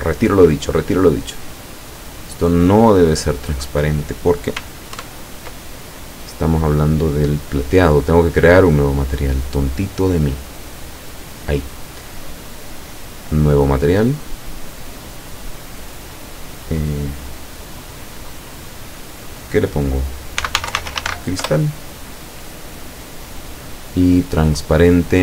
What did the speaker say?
Retiro lo dicho. Esto no debe ser transparente porque estamos hablando del plateado. Tengo que crear un nuevo material. Tontito de mí. Ahí. Nuevo material. ¿Qué le pongo? Cristal. Y transparente